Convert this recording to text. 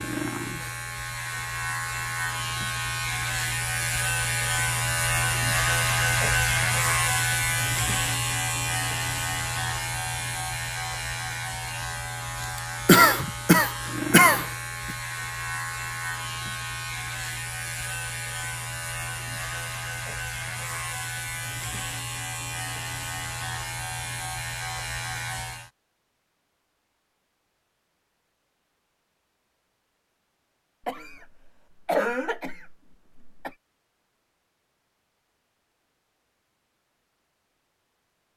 (no speech)